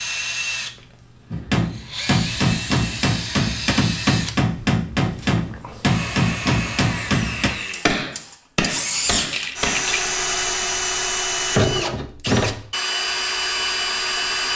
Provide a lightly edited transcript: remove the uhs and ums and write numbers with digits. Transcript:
(no speech)